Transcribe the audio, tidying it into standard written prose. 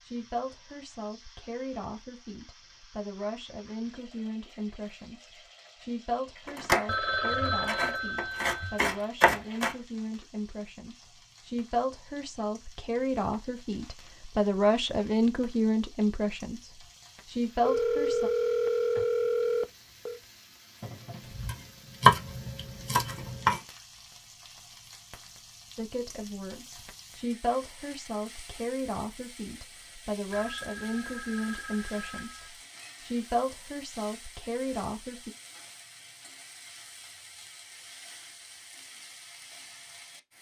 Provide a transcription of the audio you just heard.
She felt herself carried off her feet by the rush of incoherent impressions. She felt herself carried off her feet by the rush of incoherent impressions. She felt herself carried off her feet by the rush of incoherent impressions. She felt herself... thicket of words. She felt herself carried off her feet by the rush of incoherent impressions. She felt herself carried off her feet.